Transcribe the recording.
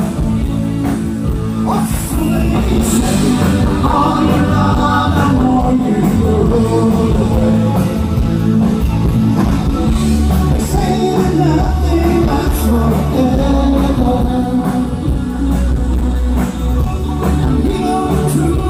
(no speech)